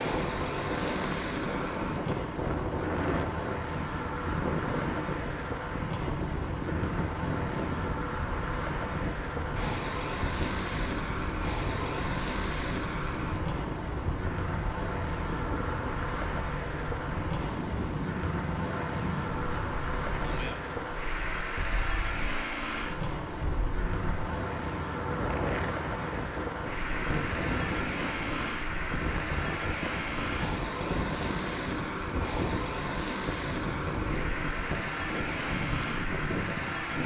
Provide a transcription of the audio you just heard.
(no speech)